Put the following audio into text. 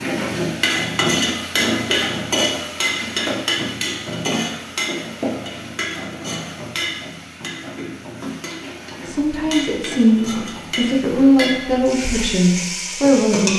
Sometimes it seems as if it were like that old kitchen where one of